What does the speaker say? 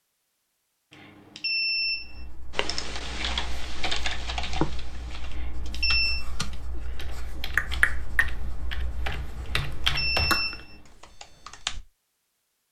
(no speech)